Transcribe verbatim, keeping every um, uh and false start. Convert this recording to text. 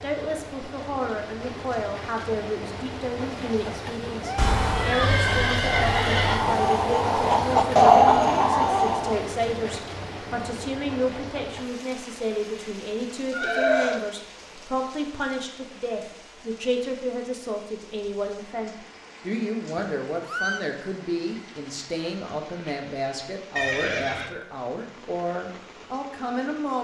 Doubtless both the horror and recoil have their roots deep down in human experience. Early stories of evidence provided great potential for giving assistance to outsiders, but assuming no protection was necessary between any two of its own members, promptly punished with death the traitor who had assaulted anyone within. Do you wonder what fun there could be in staying up in that basket hour after hour? Or I'll come in a moment.